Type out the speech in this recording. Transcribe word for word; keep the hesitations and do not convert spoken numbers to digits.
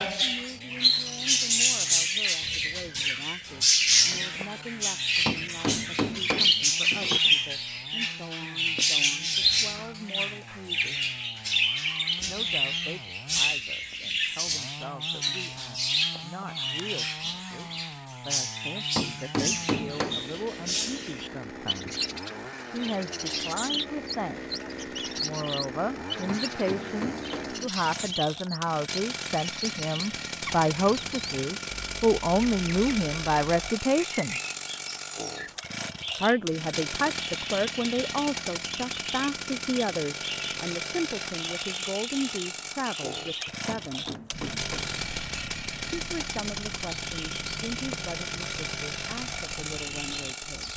She knew he influenced and more about her after the way he had acted, and there was nothing left for him like but to do something for other people, and so on and so on for twelve mortal ages. No doubt they despise us and tell themselves that we are not real people, but I fancy that they feel a little uneasy sometimes. He has declined with thanks. Moreover, invitations to half a dozen houses sent to him by hostesses who only knew him by reputation. Hardly had they touched the clerk when they also stuck fast as the others, and the simpleton with his golden goose travelled with the seven. These were some of the questions Dinty's brothers and sisters asked of the little runaway pig.